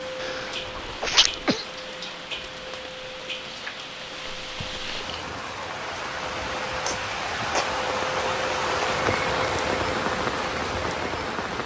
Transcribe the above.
(no speech)